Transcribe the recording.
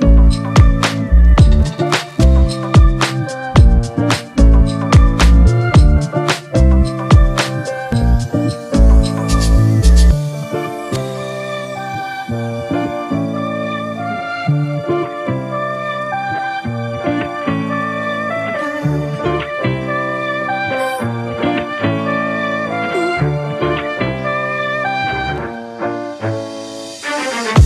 (no speech)